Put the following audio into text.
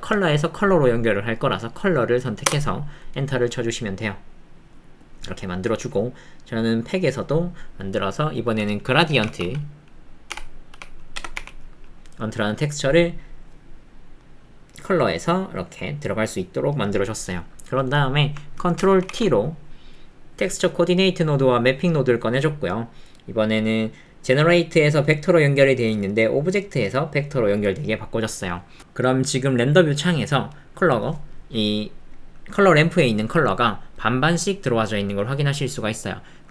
컬러에서 컬러로 연결을 할 거라서 컬러를 선택해서 엔터를 쳐주시면 돼요. 이렇게 만들어주고, 저는 팩에서도 만들어서 이번에는 그라디언트라는 텍스처를 컬러에서 이렇게 들어갈 수 있도록 만들어줬어요. 그런 다음에 컨트롤 T로 텍스처 코디네이트 노드와 매핑 노드를 꺼내줬고요. 이번에는 제너레이트에서 벡터로 연결이 되어 있는데 오브젝트에서 벡터로 연결되게 바꿔줬어요. 그럼 지금 렌더뷰 창에서 이 컬러 램프에 있는 컬러가 반반씩 들어와져 있는 걸 확인하실 수가 있어요.